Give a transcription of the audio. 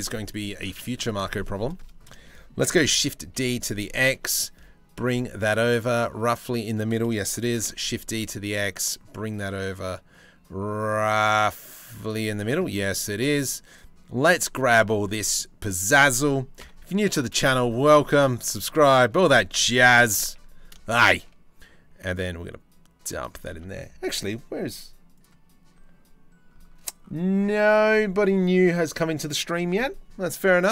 is going to be a future Marco problem. Let's go Shift D to the X, bring that over roughly in the middle. Yes, it is. Shift D to the X, bring that over roughly in the middle. Yes, it is. Let's grab all this pizzazzle. If you're new to the channel, welcome, subscribe, all that jazz. Aye. And then we're going to dump that in there. Actually, where's... Nobody new has come into the stream yet. That's fair enough.